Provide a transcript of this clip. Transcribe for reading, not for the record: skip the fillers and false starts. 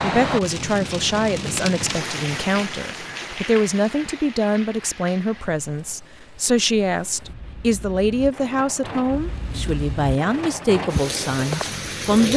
Rebecca was a trifle shy at this unexpected encounter, but there was nothing to be done but explain her presence, so she asked, "Is the lady of the house at home?" Surely by unmistakable signs, from